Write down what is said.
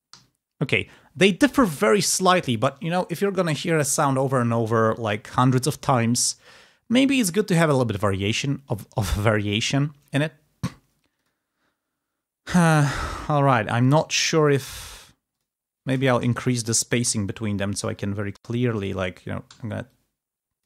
Okay, they differ very slightly, but you know, if you're gonna hear a sound over and over like hundreds of times, maybe it's good to have a little bit of variation in it. All right, I'm not sure if maybe I'll increase the spacing between them so I can very clearly, like, you know, I'm gonna